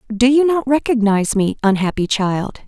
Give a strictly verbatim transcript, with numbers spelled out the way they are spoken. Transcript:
Do you not recognize me, unhappy child?